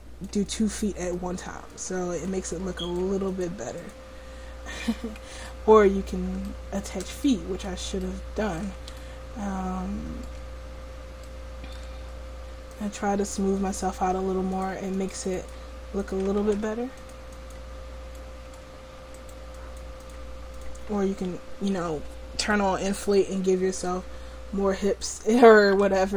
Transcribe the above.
do 2 feet at one time, so it makes it look a little bit better. Or you can attach feet, which I should have done. I try to smooth myself out a little more. It makes it look a little bit better. Or you can, you know, turn on inflate and give yourself more hips or whatever.